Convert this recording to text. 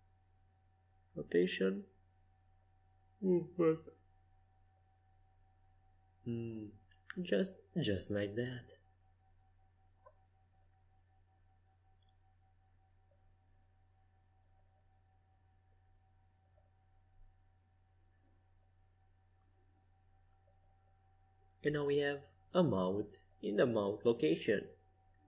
rotation, movement. Just like that. And now we have a mouth in the mouth location.